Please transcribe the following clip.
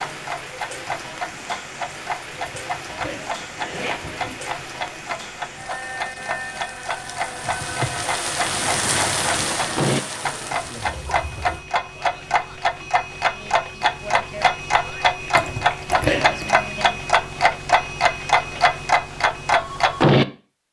(no speech)